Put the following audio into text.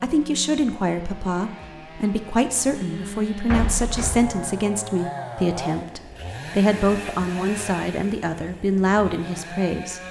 I think you should inquire, Papa, and be quite certain before you pronounce such a sentence against me. The attempt. They had both on one side and the other been loud in his praise.